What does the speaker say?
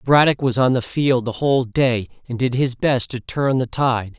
Braddock was on the field the whole day and did his best to turn the tide.